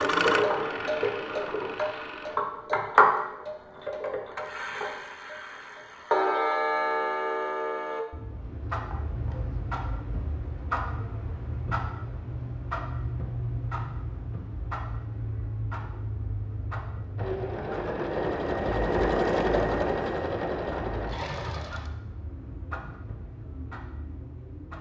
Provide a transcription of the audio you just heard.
(no speech)